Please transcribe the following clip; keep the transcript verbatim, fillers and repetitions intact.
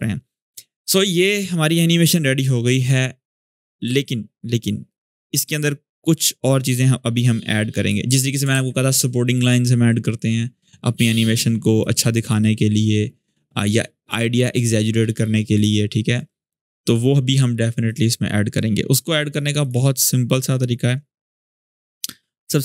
रहे हैं। सो so, ये हमारी एनिमेशन रेडी हो गई है, लेकिन लेकिन इसके अंदर कुछ और चीज़ें हम अभी हम ऐड करेंगे। जिस तरीके से मैंने आपको कहा था सपोर्टिंग लाइन्स हम ऐड करते हैं अपनी एनिमेशन को अच्छा दिखाने के लिए या आइडिया एग्जैजुरेट करने के लिए, ठीक है, तो वो भी हम डेफिनेटली इसमें ऐड करेंगे। उसको ऐड करने का बहुत सिंपल सा तरीका है।